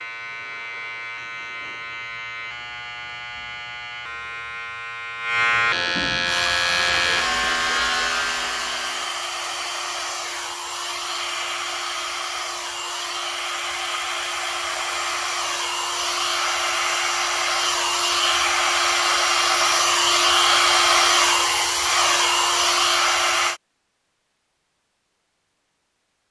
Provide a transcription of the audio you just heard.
(no speech)